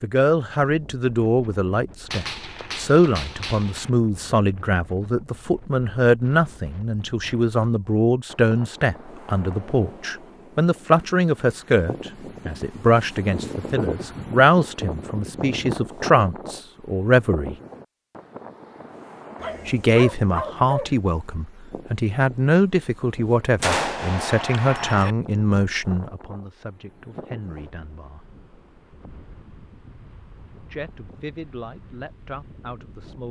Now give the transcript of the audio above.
The girl hurried to the door with a light step, so light upon the smooth, solid gravel that the footman heard nothing until she was on the broad stone step under the porch, when the fluttering of her skirt, as it brushed against the pillars, roused him from a species of trance or reverie. She gave him a hearty welcome, and he had no difficulty whatever in setting her tongue in motion upon the subject of Henry Dunbar. A jet of vivid light leapt up out of the small